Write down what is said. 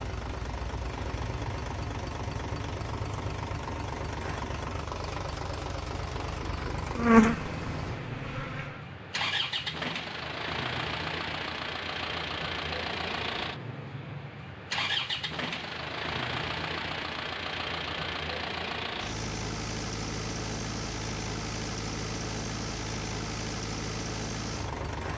(no speech)